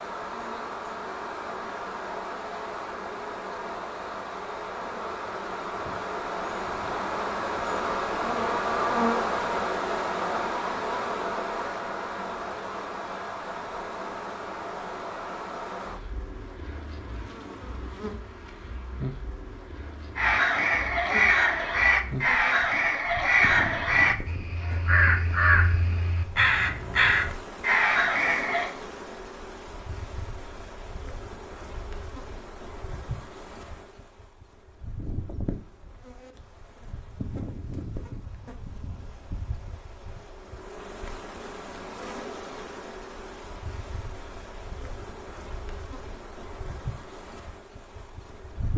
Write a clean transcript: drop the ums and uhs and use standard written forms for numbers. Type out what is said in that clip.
(no speech)